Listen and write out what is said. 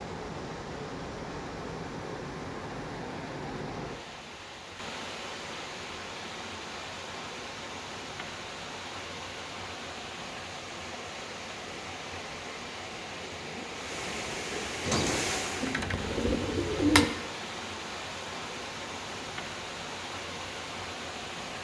(no speech)